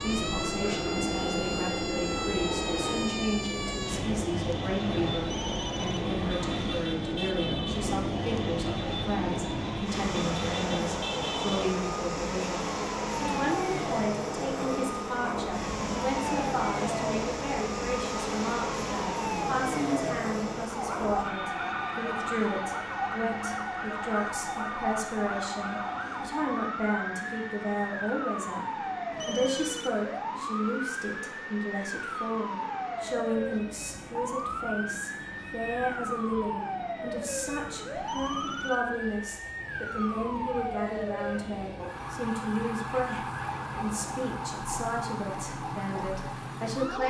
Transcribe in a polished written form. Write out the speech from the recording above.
These pulsations, as they gradually increase, will soon change into a species of brain fever, and in her temporary delirium, she saw the figures of her friends contending with her enemies, floating before her vision. And when we employed to take on his departure, he went to her father's to make a very gracious remark to her, passing his hand across his forehead. He withdrew it, wet with drops of perspiration. But I am not bound to keep the veil always up. And as she spoke, she loosed it and let it fall, showing an exquisite face, fair as a lily, and of such perfect loveliness that the men who were gathered round her seemed to lose breath and speech at sight of it. But